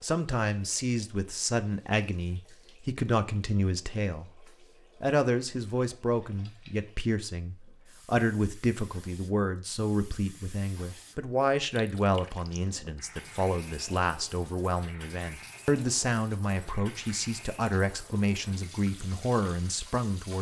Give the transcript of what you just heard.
Sometimes, seized with sudden agony, he could not continue his tale. At others, his voice broken, yet piercing, uttered with difficulty the words so replete with anguish. But why should I dwell upon the incidents that followed this last overwhelming event? Heard the sound of my approach, he ceased to utter exclamations of grief and horror, and sprung toward